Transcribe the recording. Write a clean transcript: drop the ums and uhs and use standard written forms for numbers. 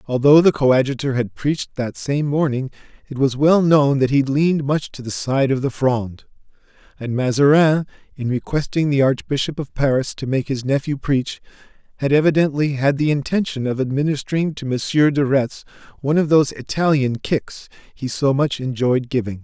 Although the coadjutor had preached that same morning, it was well known that he leaned much to the side of the Fronde. And Mazarin, in requesting the Archbishop of Paris to make his nephew preach, had evidently had the intention of administering to Monsieur de Retz one of those Italian kicks he so much enjoyed giving.